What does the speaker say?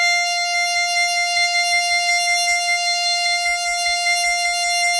(no speech)